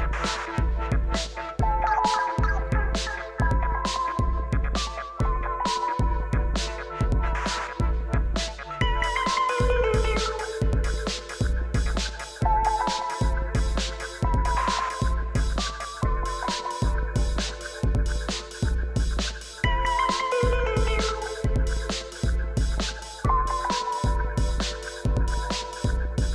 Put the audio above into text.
(no speech)